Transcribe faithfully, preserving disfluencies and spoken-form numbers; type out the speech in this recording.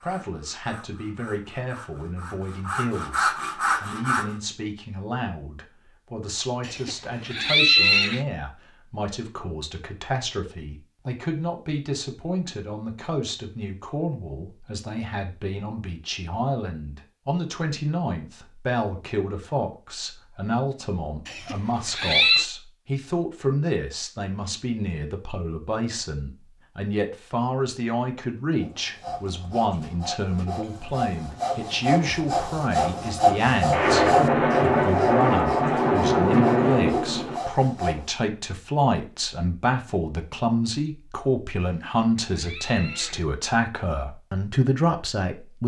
Travellers had to be very careful in avoiding hills, and even in speaking aloud, while the slightest agitation in the air might have caused a catastrophe. They could not be disappointed on the coast of New Cornwall as they had been on Beechey Island. On the twenty-ninth, Bell killed a fox, and Altamont a musk ox. He thought from this they must be near the polar basin, and yet far as the eye could reach was one interminable plain. Its usual prey is the ant, a good runner, whose nimble legs promptly take to flight and baffle the clumsy, corpulent hunter's attempts to attack her. And to the dropside.